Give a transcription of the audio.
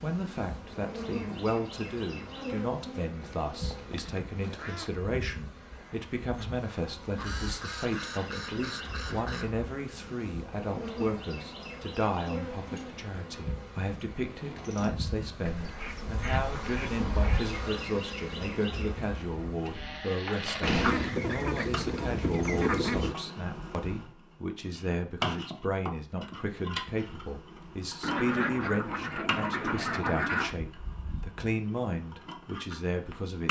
When the fact that the well-to-do do not end thus is taken into consideration, it becomes manifest that it is the fate of at least 1 in every 3 adult workers to die on public charity. I have depicted the nights they spend, and how, driven in by physical exhaustion, they go to the casual ward for a rest day. Nor is the casual ward a soft snap. Body, which is there because its brain is not quickened capable, is speedily wrenched and twisted out of shape. The clean mind, which is there because of its